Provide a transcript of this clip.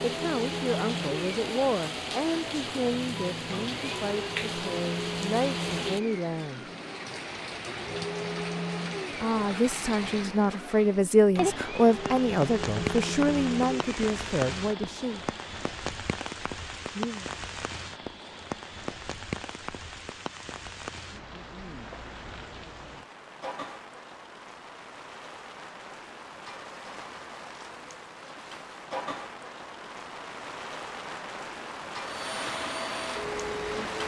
The Count, your uncle, was at war, and to him there came to fight for Kay knights of any land. Ah, this time she was not afraid of Azilius or of any other girl, for surely none could be as fair and white as she.